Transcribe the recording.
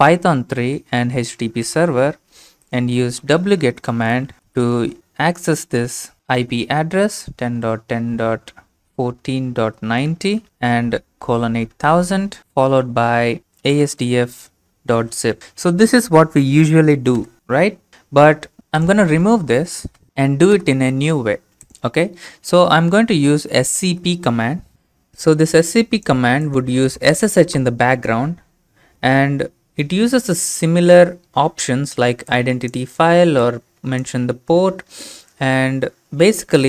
Python 3 and HTTP server and use wget command to access this IP address 10.10.14.90 and :8000 followed by asdf.zip. So this is what we usually do, right? But I'm going to remove this and do it in a new way. Okay, so I'm going to use scp command. So this scp command would use SSH in the background, and it uses the similar options like identity file or mention the port, and basically